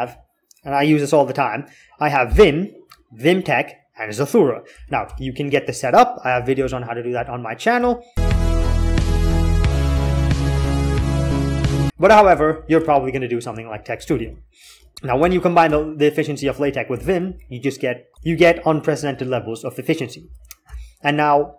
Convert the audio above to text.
and I use this all the time, I have Vim, Vimtech, and Zathura. Now, you can get this set up. I have videos on how to do that on my channel. But however, you're probably going to do something like Tech Studio. Now, when you combine the efficiency of LaTeX with Vim, you get unprecedented levels of efficiency. And now,